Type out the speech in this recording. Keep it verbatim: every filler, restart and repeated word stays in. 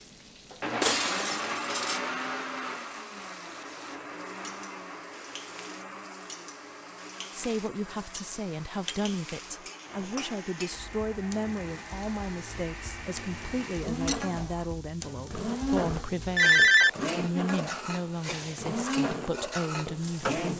Say what you have to say and have done with it. I wish I could destroy the memory of all my mistakes as completely as I can that old envelope. Dawn prevailed, and the nymph no longer resisted, but owned immutable